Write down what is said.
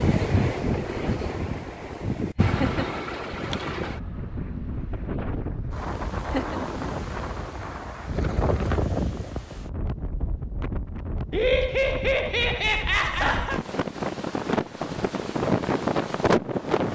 (no speech)